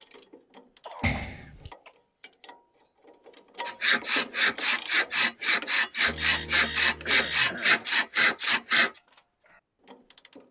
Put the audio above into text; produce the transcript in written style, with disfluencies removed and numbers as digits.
(no speech)